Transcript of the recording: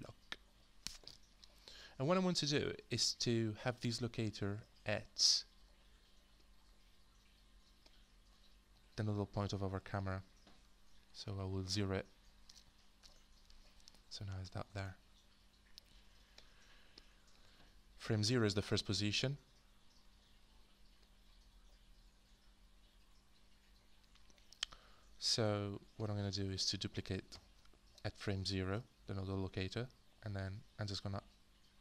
block. And what I want to do is to have this locator at the nodal point of our camera. So I will zero it. So now it's that there. Frame 0 is the first position. So what I'm going to do is to duplicate at frame 0 the nodal locator, and then I'm just going to